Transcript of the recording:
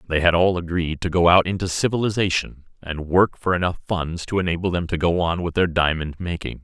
They had all agreed to go out into civilization and work for enough funds to enable them to go on with their diamond making.